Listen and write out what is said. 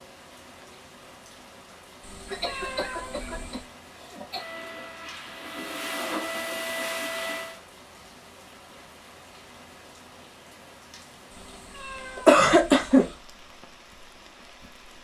(no speech)